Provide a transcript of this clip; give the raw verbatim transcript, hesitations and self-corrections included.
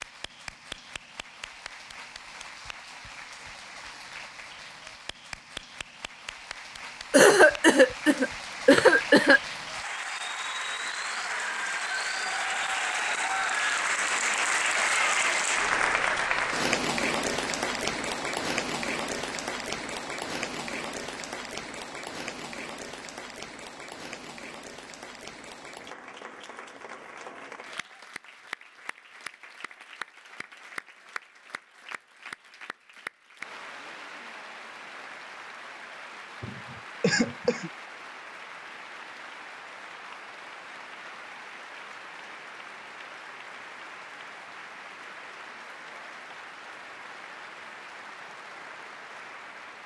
(no speech)